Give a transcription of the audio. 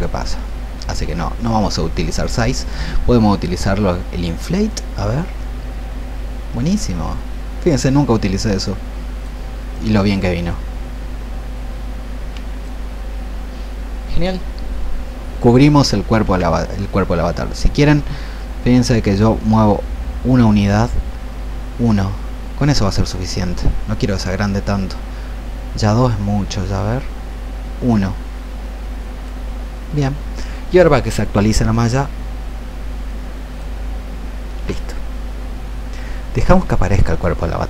que pasa. Así que no vamos a utilizar size. Podemos utilizarlo el inflate. A ver. Buenísimo. Fíjense, nunca utilicé eso. Y lo bien que vino. Genial. Cubrimos el cuerpo del avatar. Si quieren, fíjense que yo muevo una unidad. 1. Con eso va a ser suficiente. No quiero que se agrande tanto. Ya 2 es mucho. Ya a ver. 1. Bien. Y ahora para que se actualice la malla. Listo. Dejamos que aparezca el cuerpo del avatar.